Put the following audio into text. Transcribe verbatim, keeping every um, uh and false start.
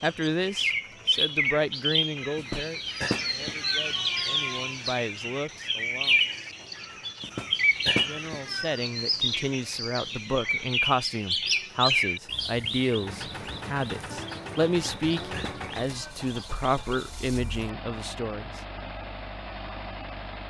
After this, said the bright green and gold parrot, never judge anyone by his looks alone. A general setting that continues throughout the book in costume, houses, ideals, habits. Let me speak as to the proper imaging of the stories.